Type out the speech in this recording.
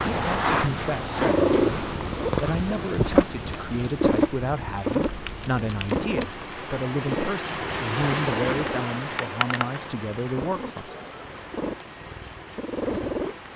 I ought to confess, however, that I never attempted to create a type without having, not an idea, but a living person in whom the various elements were harmonized together to work from.